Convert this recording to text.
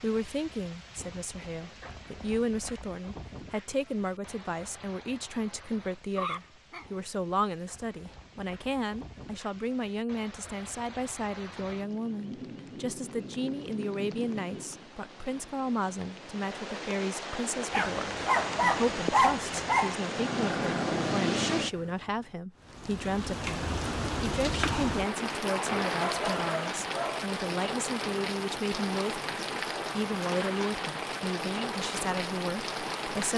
"We were thinking," said Mr. Hale, "that you and Mr. Thornton had taken Margaret's advice and were each trying to convert the other. You were so long in the study. When I can, I shall bring my young man to stand side by side with your young woman, just as the genie in the Arabian Nights brought Prince Caermalzen to match with the fairies Princess Cador. I hope and trust he is not thinking of her, for I am sure she would not have him." He dreamt of her. He dreamt she came dancing towards him with outspread arms, and with a lightness and gaiety which made him loath her, even while it allured her, moving, as she sat at her work, by